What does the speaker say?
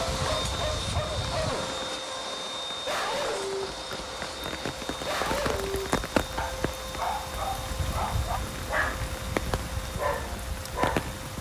(no speech)